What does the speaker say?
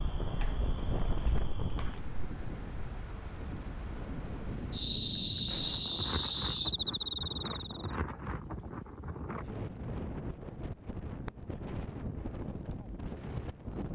(no speech)